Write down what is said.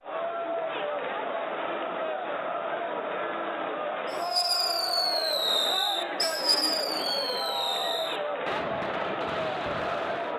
(no speech)